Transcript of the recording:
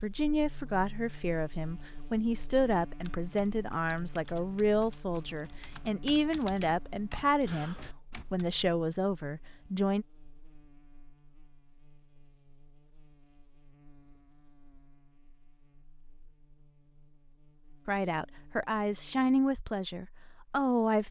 Virginia forgot her fear of him when he stood up and presented arms like a real soldier, and even went up and patted him when the show was over, joining cried out, her eyes shining with pleasure. "Oh, I've